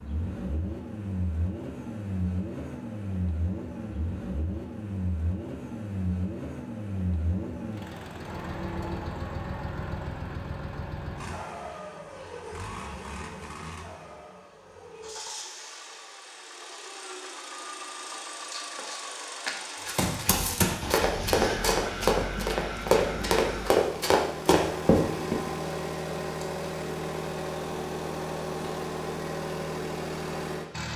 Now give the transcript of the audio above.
(no speech)